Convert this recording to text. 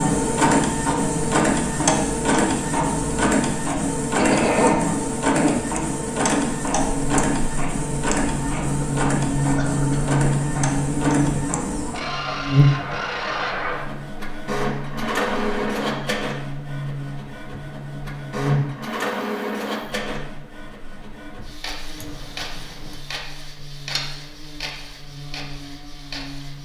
(no speech)